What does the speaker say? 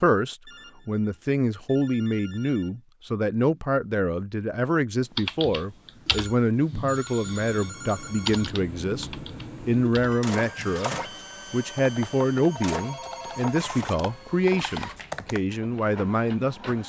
First, when the thing is wholly made new, so that no part thereof did ever exist before, as when a new particle of matter doth begin to exist, in rerum natura, which had before no being, and this we call creation. Occasion why the mind thus brings